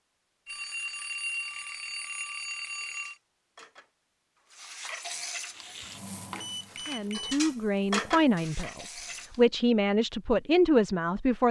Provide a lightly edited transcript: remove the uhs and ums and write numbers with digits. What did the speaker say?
And 2 grain quinine pills, which he managed to put into his mouth before